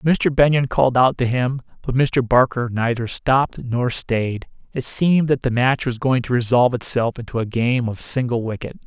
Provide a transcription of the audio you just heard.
Mr. Benyon called out to him, but Mr. Barker neither stopped nor stayed. It seemed that the match was going to resolve itself into a game of single wicket.